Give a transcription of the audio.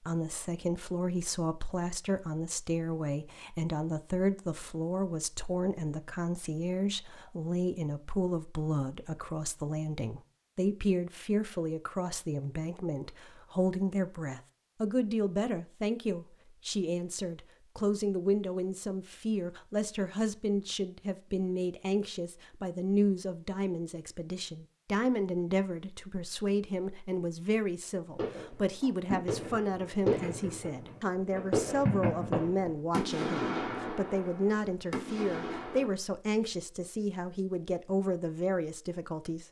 On the second floor, he saw plaster on the stairway, and on the third, the floor was torn and the concierge lay in a pool of blood across the landing. They peered fearfully across the embankment, holding their breath. "A good deal better, thank you," she answered, closing the window in some fear lest her husband should have been made anxious by the news of Diamond's expedition. Diamond endeavored to persuade him and was very civil, but he would have his fun out of him, as he said. There were several of the men watching him, but they would not interfere. They were so anxious to see how he would get over the various difficulties.